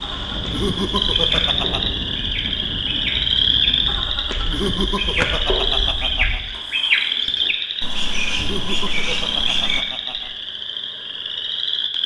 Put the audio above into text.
(no speech)